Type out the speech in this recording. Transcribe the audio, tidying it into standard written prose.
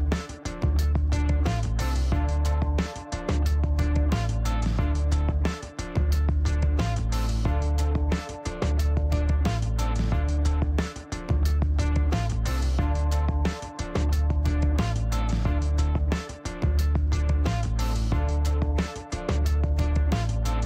(no speech)